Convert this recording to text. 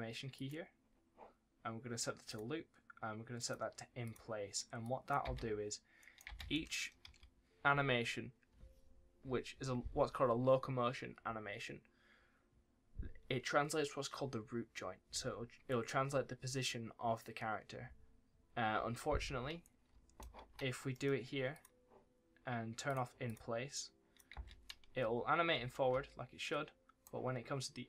animation key here, and we're going to set that to loop, and we're going to set that to in place. And what that'll do is each animation, which is what's called a locomotion animation, it translates what's called the root joint. So it'll translate the position of the character. Unfortunately, if we do it here and turn off in place, it'll animate in forward like it should, but when it comes to the